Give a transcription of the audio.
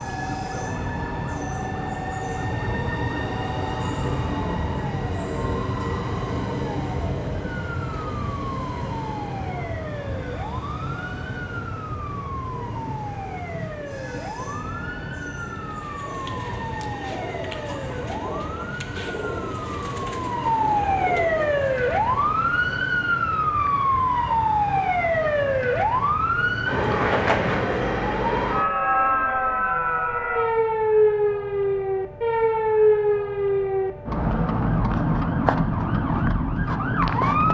(no speech)